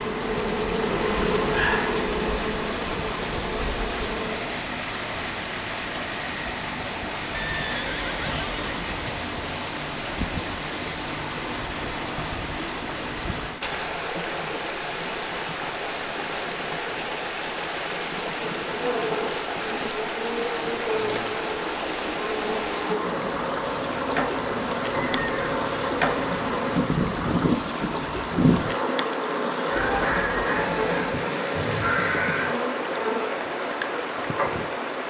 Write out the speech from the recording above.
(no speech)